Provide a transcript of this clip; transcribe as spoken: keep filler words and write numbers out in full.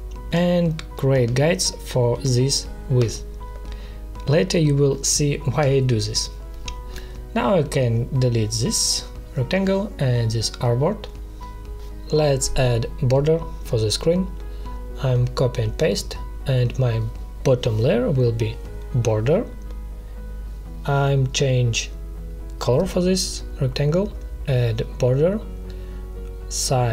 and create guides for this width. Later you will see why I do this. Now I can delete this rectangle and this artboard. Let's add border for the screen. I'm copy and paste, and my bottom layer will be border. I'm change color for this rectangle, add border, size